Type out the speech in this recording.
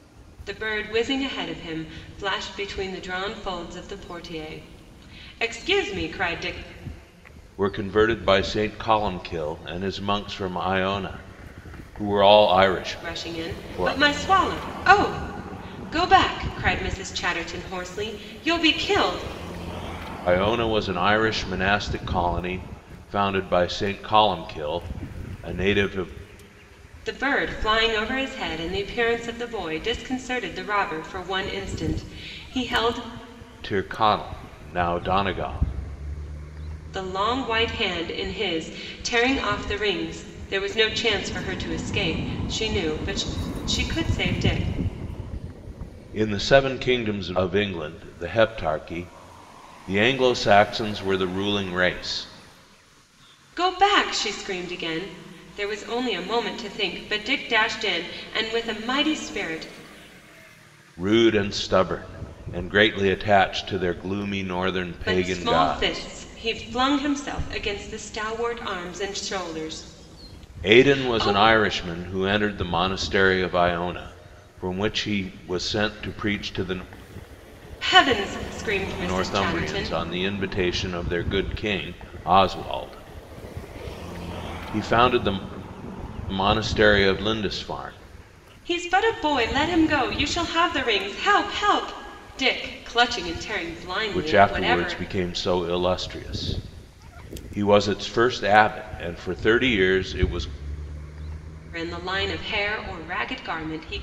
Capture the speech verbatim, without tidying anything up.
The bird whizzing ahead of him flashed between the drawn folds of the portiere. "Excuse me," cried Dick. "Were converted by Saint Columkill and his monks from Iona, who were all Irish." Rushing in. What? "But my swallow! Oh!" "Go back!" cried Missus Chatterton hoarsely. "You'll be killed!" Iona was an Irish monastic colony founded by Saint Columkill, a native of... The bird flying over his head and the appearance of the boy disconcerted the robber for one instant. He held Tyrconnell, now Donegal, the long white hand in his, tearing off the rings. There was no chance for her to escape, she knew, but she could save Dick. In the seven kingdoms of England, the Heptarchy, the Anglo-Saxons were the ruling race. "Go back!" she screamed again. There was only a moment to think, but Dick dashed in, and with a mighty spirit. Rude and stubborn, and greatly attached to their gloomy northern pagan with small gods, fists he flung himself against the stalwart arms and shoulders. Aidan was oh. an Irishman who entered the monastery of Iona, from which he was sent to preach to the Heavens! Screamed Missus Northumbrians Chatterton. On the invitation of their good king, Oswald. He founded the monastery of Lindisfarne. "He's but a boy, let him go. You shall have the rings. Help, help!" Dick, clutching and tearing blindly which at afterwards whatever. became so illustrious. He was its first abbot, and for thirty years it was in the line of hair or ragged garment he